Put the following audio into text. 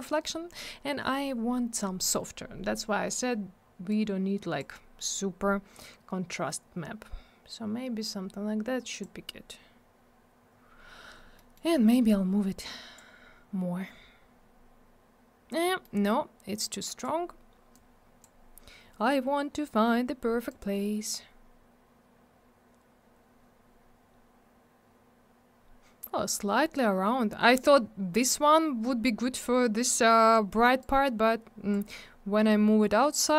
reflection, and I want some softer. That's why I said we don't need like super contrast map. So maybe something like that should be good. And maybe I'll move it more. No, it's too strong. I want to find the perfect place. Oh, slightly around. I thought this one would be good for this bright part, but when I move it outside,